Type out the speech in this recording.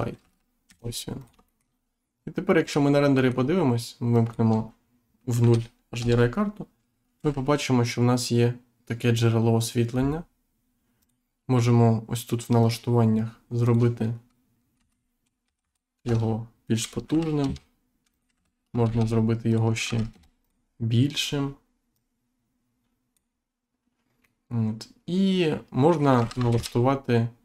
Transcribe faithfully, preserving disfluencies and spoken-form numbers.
слайд. Ось він. І тепер, якщо ми на рендері подивимось, ми вимкнемо в нуль ейч ді ар ай-карту, ми побачимо, що в нас є таке джерело освітлення. Можемо ось тут в налаштуваннях зробити його більш потужним. Можна зробити його ще більшим. От. І можна налаштувати